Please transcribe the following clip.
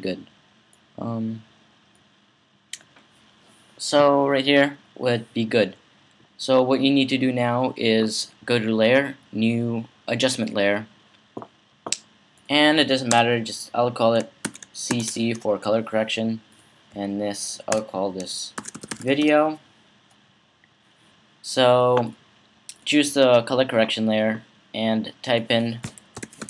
good. So right here would be good. So what you need to do now is go to layer, new adjustment layer, and it doesn't matter, just I'll call it CC for color correction, and this I'll call this video. So choose the color correction layer and type in